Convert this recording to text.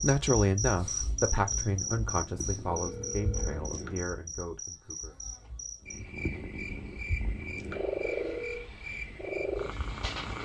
Naturally enough, the pack train unconsciously follows the game trail of deer and goat and cougar.